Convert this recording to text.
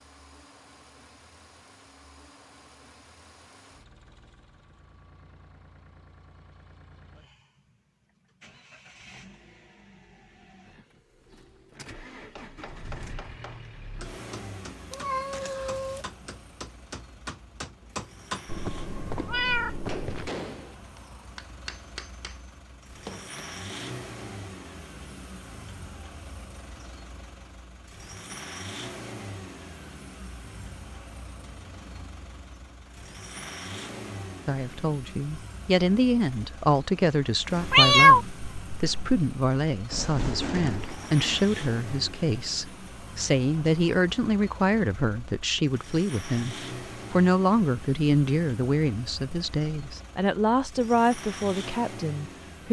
I have told you. Yet in the end, altogether distraught by love, this prudent varlet sought his friend, and showed her his case, saying that he urgently required of her that she would flee with him, for no longer could he endure the weariness of his days. And at last arrived before the captain,